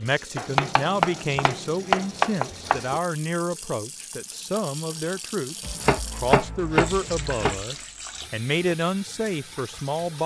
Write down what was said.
Mexicans now became so incensed at our near approach that some of their troops crossed the river above us and made it unsafe for small